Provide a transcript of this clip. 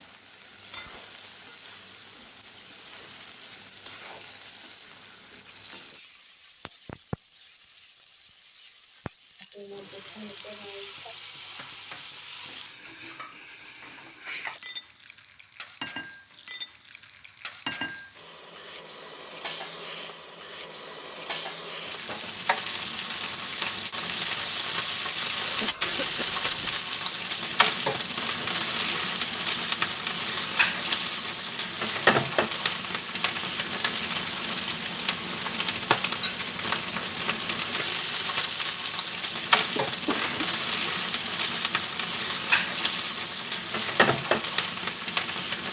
(no speech)